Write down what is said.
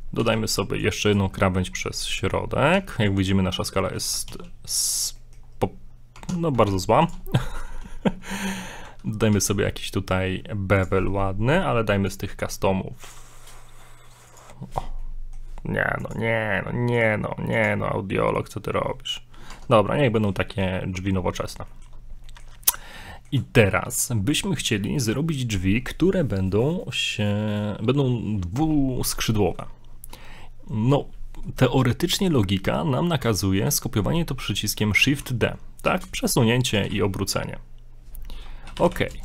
Dodajmy sobie jeszcze jedną krawędź przez środek. Jak widzimy, nasza skala jest bardzo zła. Dodajmy sobie jakiś tutaj bevel ładny, ale dajmy z tych customów. Nie no, audiolog, co ty robisz? Dobra, niech będą takie drzwi nowoczesne. I teraz byśmy chcieli zrobić drzwi, które będą dwuskrzydłowe. No, teoretycznie logika nam nakazuje skopiowanie to przyciskiem Shift D, tak? Przesunięcie i obrócenie. OK,